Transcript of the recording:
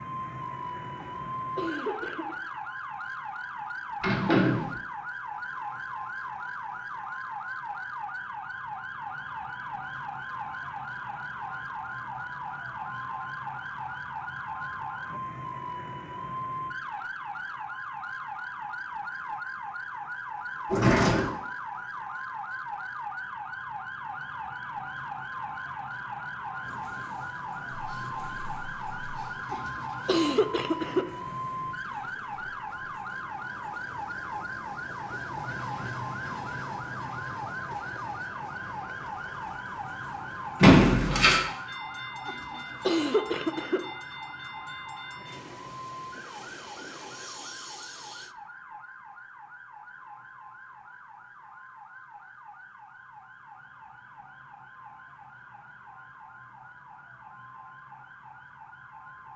(no speech)